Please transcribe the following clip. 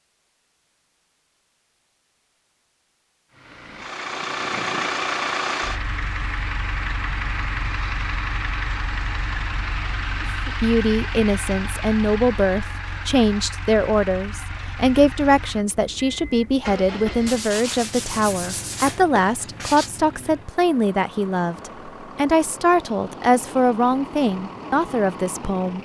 Beauty, innocence, and noble birth changed their orders, and gave directions that she should be beheaded within the verge of the tower. At the last, Klopstock said plainly that he loved, and I startled as for a wrong thing. Author of this poem